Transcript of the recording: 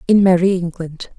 in Merry England.